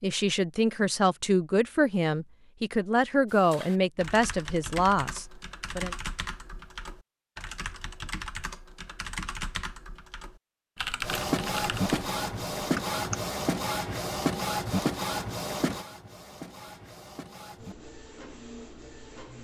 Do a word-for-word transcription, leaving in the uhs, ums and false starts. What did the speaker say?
If she should think herself too good for him, he could let her go and make the best of his loss. But in